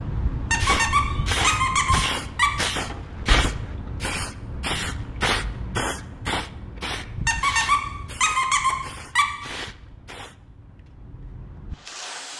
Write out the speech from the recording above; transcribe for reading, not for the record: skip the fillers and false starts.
(no speech)